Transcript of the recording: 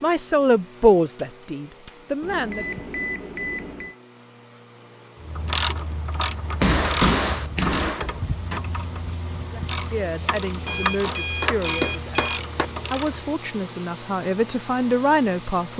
My soul abhors that deed. The man that... Blackbeard, adding to the murderous fury of his action. I was fortunate enough, however, to find a rhino path